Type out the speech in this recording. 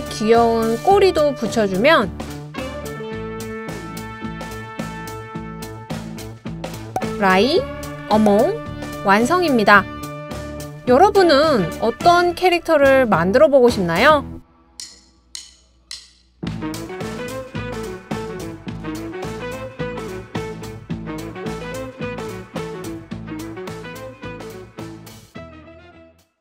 귀여운 꼬리도 붙여주면 라이, 어몽 완성입니다. 여러분은 어떤 캐릭터를 만들어 보고 싶나요?